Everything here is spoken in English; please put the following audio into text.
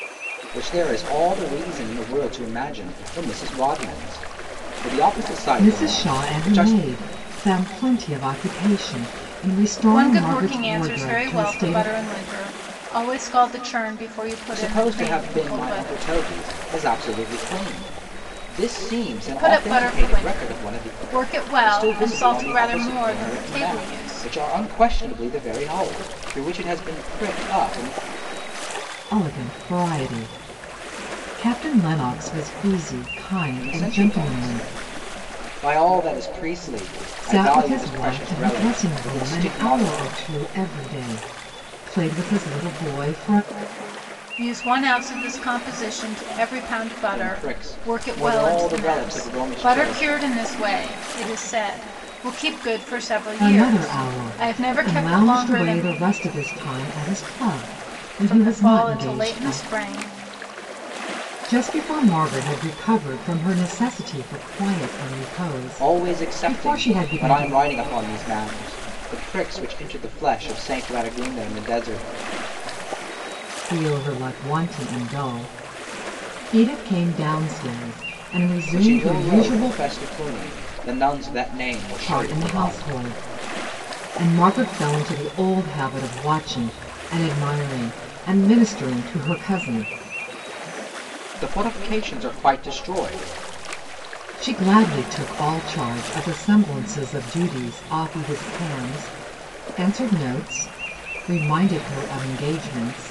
which there is all the reason in the world to imagine for Mrs. Rodman's. But the opposite side Mrs. Shaw and her maid found plenty of occupation in restoring Margaret's wardrobe to a state of... Always scald the churn before you put it in. Supposed to have been my Uncle Toby's is absolutely clean. This seems an authenticated record of one of the... Work it well, and salt it rather more than the table use. Which are unquestionably the very hollow, through which it has been pricked up and... Elegant variety. Captain Lennox was easy, kind, and gentlemanly. By all that is priestly, sat with his wife in the dressing room an hour or two every day. Played with his little boy for... Use 1 ounce of this composition to every pound of butter. Work it well into the mass. Butter cured in this way, it is said, will keep good for several years. Another hour. I have never kept it longer than the rest of his time at his club, from the fall until late in the spring. Just before Margaret had recovered from her necessity for quiet and repose, always excepting when I am writing upon these matters, the pricks which entered the flesh of Saint Radagunda in the desert, feel her like wanting and dull, Edith came downstairs and resumed her usual Professor Clooney, the nuns of that name were part in the household, and Margaret fell into the old habit of watching and admiring and ministering to her cousin. The fortifications are quite destroyed. She gladly took all charge of the semblances of duties off Edith's hands, answered notes, reminded her of engagements,